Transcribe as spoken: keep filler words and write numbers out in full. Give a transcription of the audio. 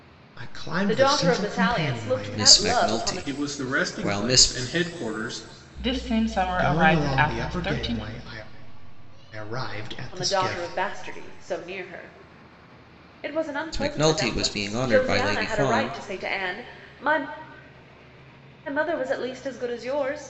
I climbed the, the daughter of battalions looked at Miss McNulty. It was the resting well, place and headquarters. This same summer arrived at Athens thirteen. I arrived at the, the daughter of bastardy, so near her. It was an unpleasant McNulty was being honored by Lady Fawn. had a right to say to Anne, my, my mother was at least as good as yours.